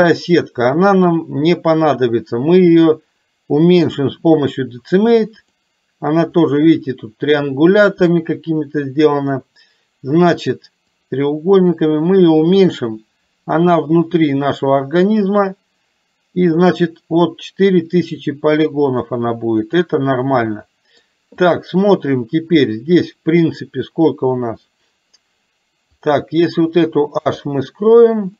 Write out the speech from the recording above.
Сетка, она нам не понадобится. Мы ее уменьшим с помощью Decimate. Она тоже, видите, тут триангулятами какими-то сделана. Значит, треугольниками мы ее уменьшим. Она внутри нашего организма. И, значит, вот 4000 полигонов она будет. Это нормально. Так, смотрим теперь здесь, в принципе, сколько у нас. Так, если вот эту H мы скроем,